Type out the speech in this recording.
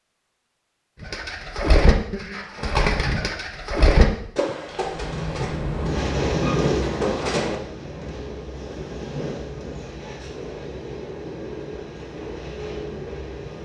(no speech)